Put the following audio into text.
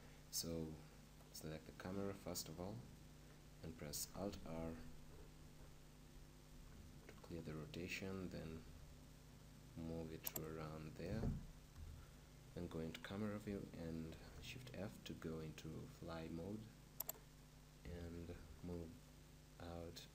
So select the camera first of all and press Alt R to clear the rotation, then move it to around there, then go into camera view and Shift F to go into fly mode and move out